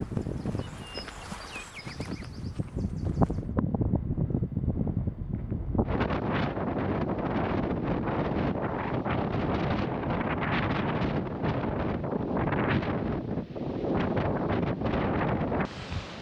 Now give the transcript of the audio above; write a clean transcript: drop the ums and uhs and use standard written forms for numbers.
(no speech)